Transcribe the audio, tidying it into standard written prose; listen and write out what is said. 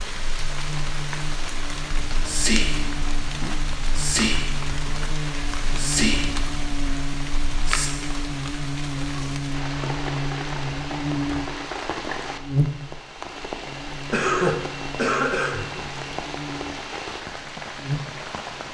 (no speech)